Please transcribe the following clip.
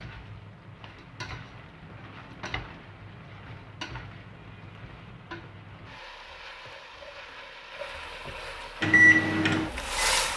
(no speech)